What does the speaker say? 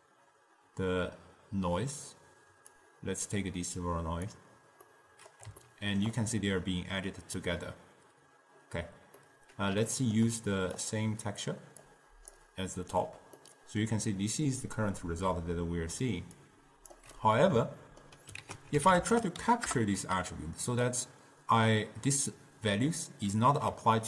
the noise. Let's take this raw noise, and you can see they are being added together. Okay, let's use the same texture as the top. So you can see this is the current result that we are seeing. However, if I try to capture this attribute so that this values is not applied